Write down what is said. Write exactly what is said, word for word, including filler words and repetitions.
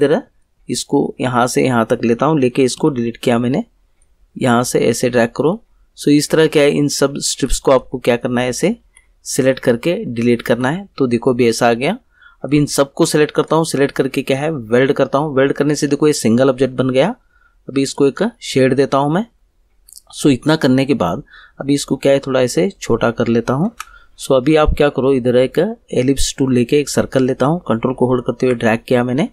तरह इसको यहाँ से यहाँ तक लेता हूँ, लेके इसको डिलीट किया मैंने, यहाँ से ऐसे ड्रैग करो। सो इस तरह क्या है, इन सब स्ट्रिप्स को आपको क्या करना है, ऐसे सिलेक्ट करके डिलीट करना है। तो देखो अभी ऐसा आ गया। अभी इन सबको सिलेक्ट करता हूँ, सिलेक्ट करके क्या है वेल्ड करता हूँ। वेल्ड करने से देखो ये सिंगल ऑब्जेक्ट बन गया। अभी इसको एक शेड देता हूँ मैं। सो इतना करने के बाद अभी इसको क्या है थोड़ा ऐसे छोटा कर लेता हूँ। सो अभी आप क्या करो, इधर एक एलिप्स टूल लेके एक सर्कल लेता हूँ, कंट्रोल को होल्ड करते हुए ड्रैग किया मैंने।